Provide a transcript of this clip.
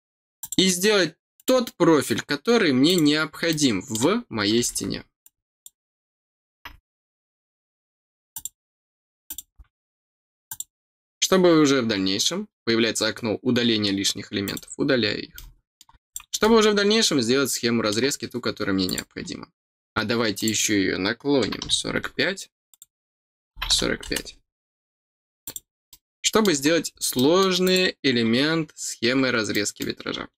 и сделать тот профиль, который мне необходим в моей стене. Чтобы уже в дальнейшем, появляется окно удаления лишних элементов, удаляю их. Чтобы уже в дальнейшем сделать схему разрезки, ту, которая мне необходима. А давайте еще ее наклоним 45. Чтобы сделать сложный элемент схемы разрезки витража.